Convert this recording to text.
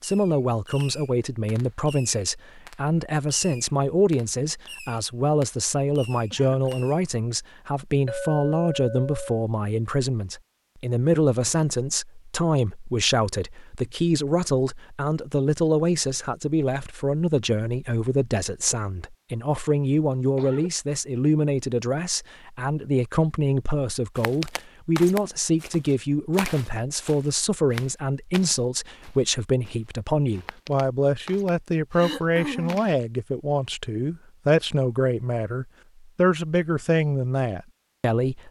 Similar welcomes awaited me in the provinces, and ever since my audiences, as well as the sale of my journal and writings, have been far larger than before my imprisonment. In the middle of a sentence, "Time" was shouted, the keys rattled, and the little oasis had to be left for another journey over the desert sand. In offering you on your release this illuminated address and the accompanying purse of gold, we do not seek to give you recompense for the sufferings and insults which have been heaped upon you. Why, bless you, let the appropriation lag if it wants to. That's no great matter. There's a bigger thing than that. Shelley,